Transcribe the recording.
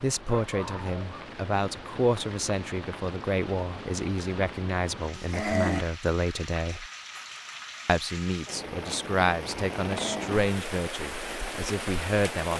This portrait of him, about a quarter of a century before the Great War, is easily recognizable in the commander of the later day. Perhaps he meets or describes take on a strange virtue, as if we heard them on